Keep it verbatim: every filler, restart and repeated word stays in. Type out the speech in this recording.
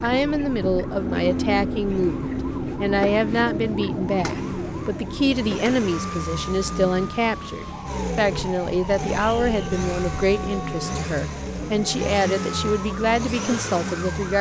I am in the middle of my attacking movement, and I have not been beaten back, but the key to the enemy's position is still uncaptured." Affectionately, that the hour had been one of great interest to her, and she added that she would be glad to be consulted with regard